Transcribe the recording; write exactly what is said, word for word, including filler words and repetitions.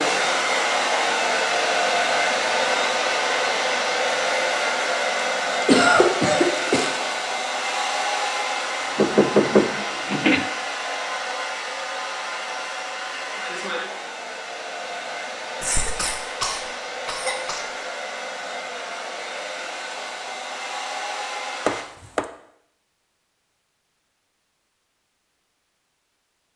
(no speech)